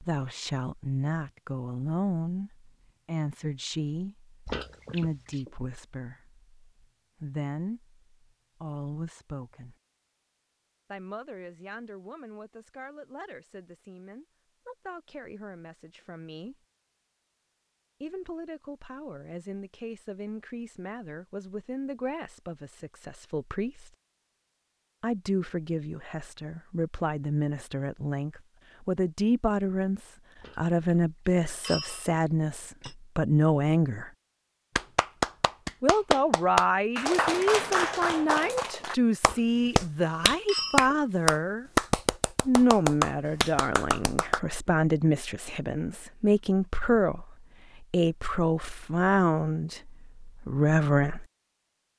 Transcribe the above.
"Thou shalt not go alone," answered she, in a deep whisper. Then all was spoken. "Thy mother is yonder woman with the scarlet letter," said the seaman. "Wilt thou carry her a message from me?" Even political power, as in the case of Increase Mather, was within the grasp of a successful priest. "I do forgive you, Hester," replied the minister at length, with a deep utterance out of an abyss of sadness, but no anger. "Wilt thou ride with me some fine night to see thy father?" "No matter, darling," responded Mistress Hibbins, making Pearl a profound reverence.